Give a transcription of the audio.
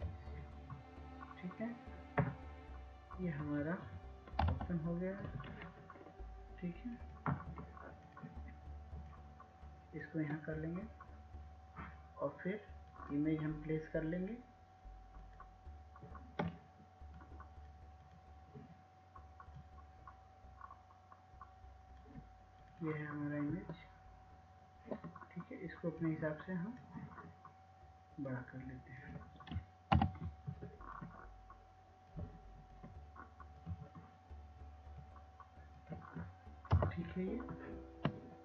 ठीक है, ये हमारा ओपन हो गया है। ठीक है, इसको यहाँ कर लेंगे और फिर इमेज हम प्लेस कर लेंगे। ये है हमारा इमेज। ठीक है, इसको अपने हिसाब से हम बड़ा कर लेते हैं। ठीक है, ये